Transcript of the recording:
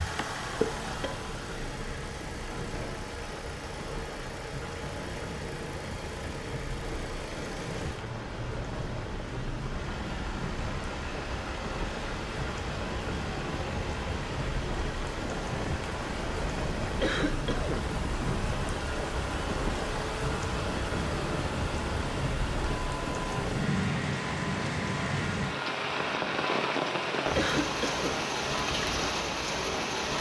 (no speech)